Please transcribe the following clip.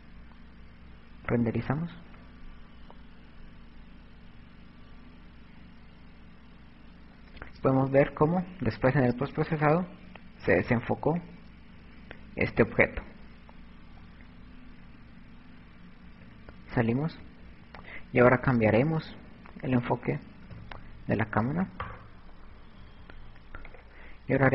Renderizamos. Podemos ver cómo después en el postprocesado se desenfocó este objeto. Salimos y ahora cambiaremos el enfoque de la cámara y ahora